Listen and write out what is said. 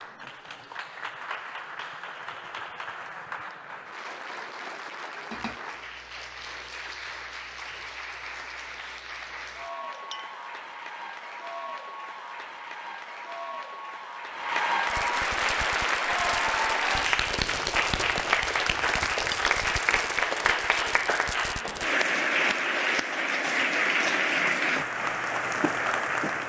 (no speech)